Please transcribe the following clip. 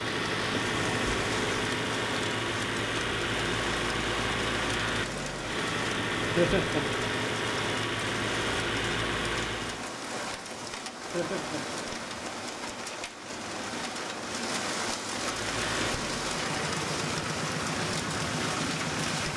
(no speech)